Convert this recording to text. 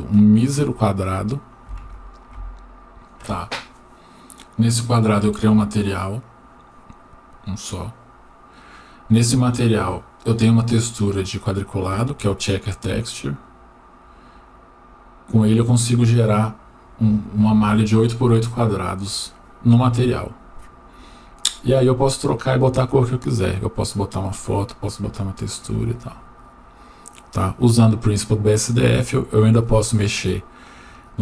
um mísero quadrado, tá? Nesse quadrado eu criei um material, um só. Nesse material eu tenho uma textura de quadriculado, que é o Checker Texture. Com ele eu consigo gerar uma malha de 8×8 quadrados no material. E aí eu posso trocar e botar a cor que eu quiser. Eu posso botar uma foto, posso botar uma textura e tal. Tá? Usando o Principal BSDF eu ainda posso mexer